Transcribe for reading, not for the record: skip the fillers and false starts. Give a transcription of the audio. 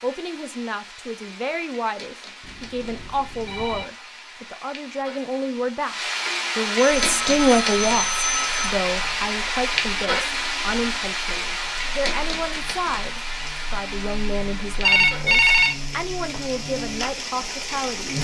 Opening his mouth to its very widest, he gave an awful roar, but the other dragon only roared back. The words sting like a wasp, though I am quite convinced, unintentionally. "Is there anyone inside?" cried the young man in his loudest voice. "Anyone who will give a night hospitality?"